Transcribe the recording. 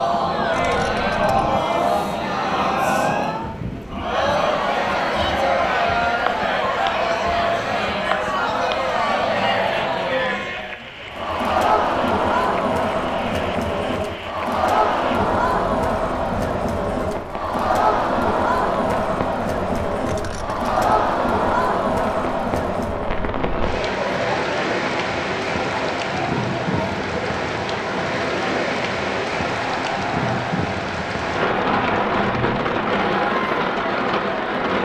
(no speech)